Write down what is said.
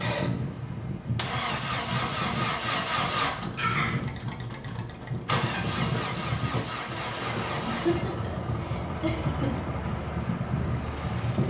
(no speech)